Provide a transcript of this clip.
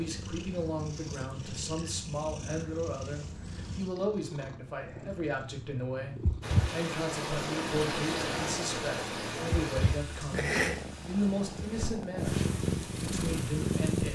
He's creeping along the ground to some small end or other. He will always magnify every object in the way, and consequently locate and suspect every way that comes, in the most innocent manner, between him and it.